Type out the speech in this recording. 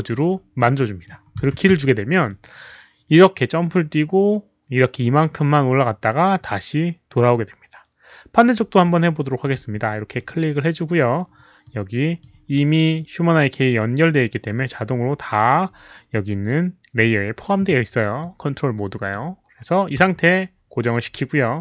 주로 만들어줍니다. 그리고 키를 주게 되면 이렇게 점프를 뛰고 이렇게 이만큼만 올라갔다가 다시 돌아오게 됩니다. 반대쪽도 한번 해보도록 하겠습니다. 이렇게 클릭을 해주고요. 여기 이미 휴먼 IK에 연결되어 있기 때문에 자동으로 다 여기 있는 레이어에 포함되어 있어요. 컨트롤 모드가요. 그래서 이 상태에 고정을 시키고요.